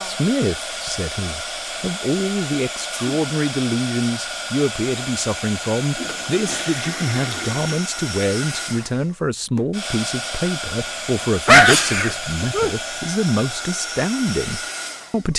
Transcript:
"Smith," said he, "of all the extraordinary delusions you appear to be suffering from, this that you can have garments to wear in return for a small piece of paper or for a few bits of this metal is the most astounding.